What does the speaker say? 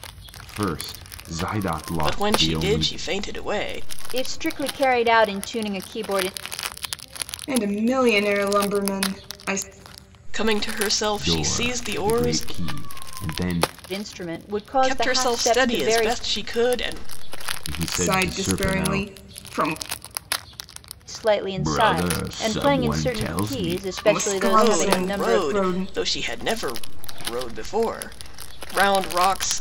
First, Zydock lost. But when she did, she fainted away. It's strictly carried out in tuning a keyboard. And a millionaire lumberman. Coming to herself, she seized the oars. Key, and then instrument would cause kept herself steady as best she could, and he sighed despairingly from slightly inside, and playing in certain keys, especially those having a number of though she had never rowed before. Round rocks